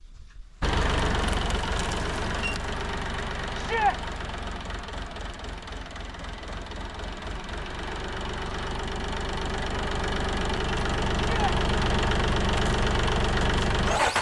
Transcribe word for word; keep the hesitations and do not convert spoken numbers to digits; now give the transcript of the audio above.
Shit!